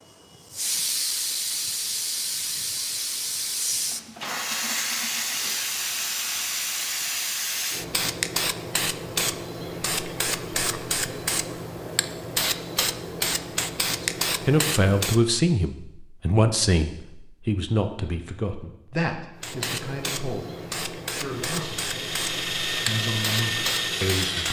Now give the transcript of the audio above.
Cannot fail to have seen him, and once seen, he was not to be forgotten. That is the kind of hole.